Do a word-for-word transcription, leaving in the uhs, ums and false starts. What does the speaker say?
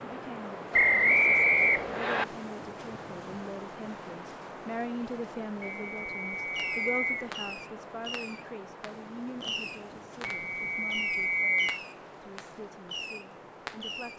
Okay, the widow of Henry de Torquildon, lord of Hempfield, marrying into the family of the Wottoms, the wealth of the house was farther increased by the union of her daughter Sybil with Marmaduke Aed through a slit in the sea, and a black